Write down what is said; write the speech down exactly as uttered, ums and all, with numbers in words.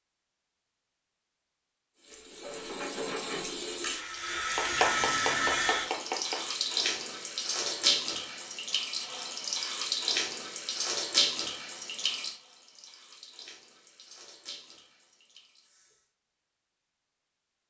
(no speech)